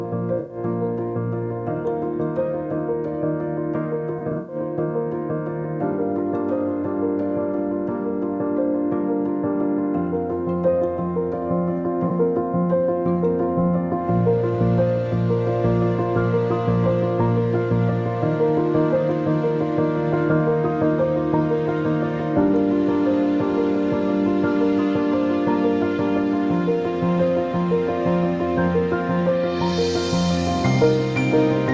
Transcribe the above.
(no speech)